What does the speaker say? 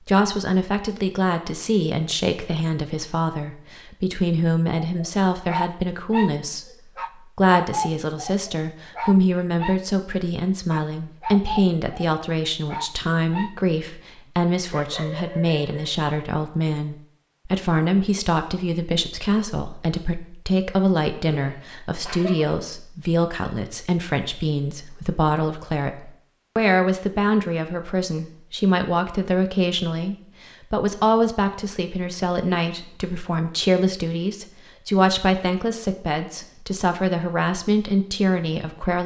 Jos was unaffectedly glad to see and shake the hand of his father, between whom and himself there had been a coolness; glad to see his little sister, whom he remembered so pretty and smiling, and pained at the alteration which time, grief, and misfortune had made in the shattered old man. At Farnham he stopped to view the bishop's castle, and to partake of a light dinner of stewed eels, veal cutlets, and French beans, with a bottle of claret. Where was the boundary of her prison? She might walk thither occasionally, but was always back to sleep in her cell at night, to perform cheerless duties, to watch by thankless sick beds, to suffer the harassment and tyranny of querulous